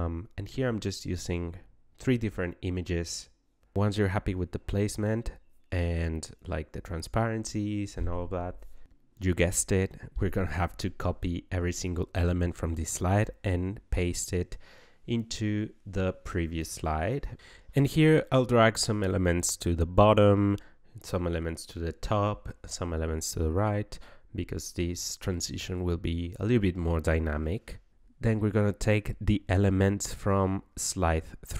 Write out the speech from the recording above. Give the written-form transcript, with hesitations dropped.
And here I'm just using 3 different images. Once you're happy with the placement and like the transparencies and all of that, you guessed it, we're gonna have to copy every single element from this slide and paste it into the previous slide. And here I'll drag some elements to the bottom, some elements to the top, some elements to the right, because this transition will be a little bit more dynamic. Then we're gonna take the elements from slide